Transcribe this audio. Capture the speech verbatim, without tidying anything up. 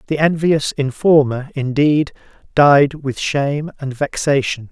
The envious informer, indeed, died with shame and vexation.